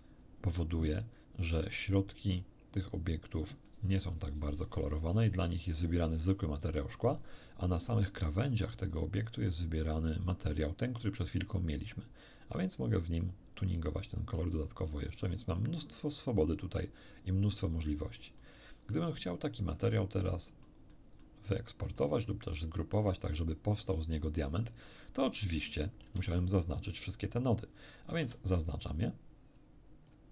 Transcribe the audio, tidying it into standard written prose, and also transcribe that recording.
powoduje, że środki tych obiektów nie są tak bardzo kolorowane i dla nich jest wybierany zwykły materiał szkła, a na samych krawędziach tego obiektu jest wybierany materiał, ten, który przed chwilką mieliśmy. A więc mogę w nim tuningować ten kolor dodatkowo jeszcze, więc mam mnóstwo swobody tutaj i mnóstwo możliwości. Gdybym chciał taki materiał teraz wyeksportować lub też zgrupować tak, żeby powstał z niego diament, to oczywiście musiałem zaznaczyć wszystkie te nody. A więc zaznaczam je